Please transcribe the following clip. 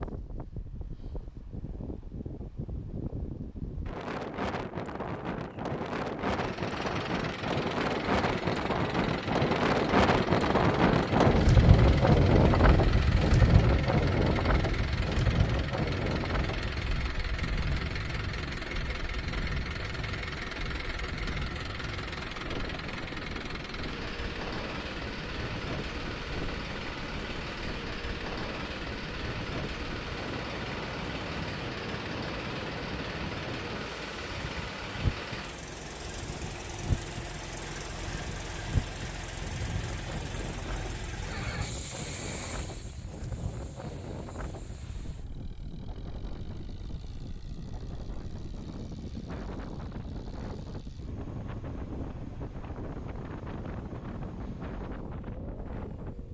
(no speech)